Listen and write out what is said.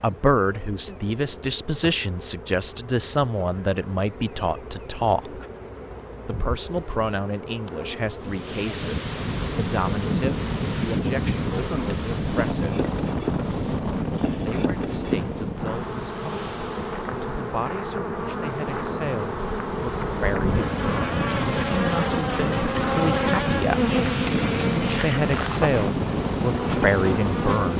A bird whose thievish disposition suggested to someone that it might be taught to talk. The personal pronoun in English has 3 cases: the nominative, the adjective, and the expressive. They were in a state of dull discomfort, until the bodies from which they had exhaled were very different. They seemed not to have been particularly happy after, which they had exhaled were buried and burned.